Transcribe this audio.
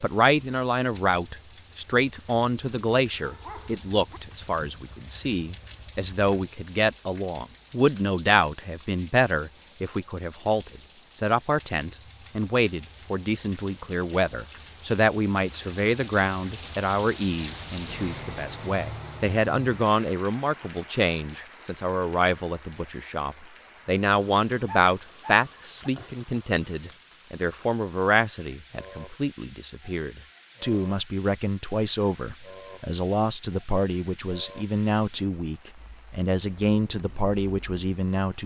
But right in our line of route, straight on to the glacier, it looked, as far as we could see, as though we could get along. Would no doubt have been better if we could have halted, set up our tent, and waited for decently clear weather, so that we might survey the ground at our ease and choose the best way. They had undergone a remarkable change since our arrival at the butcher's shop. They now wandered about, fat, sleek, and contented, and their former voracity had completely disappeared. 2 must be reckoned twice over, as a loss to the party which was even now too weak, and as a gain to the party which was even now too